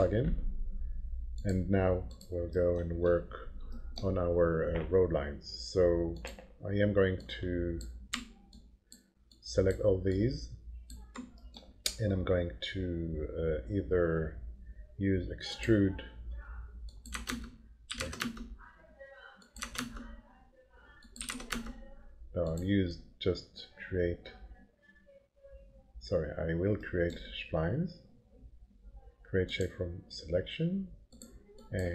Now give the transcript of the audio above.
plugin. And now we'll go and work on our road lines. So I am going to select all these, and I'm going to either use extrude I'll use just create, I will create splines, create shape from selection,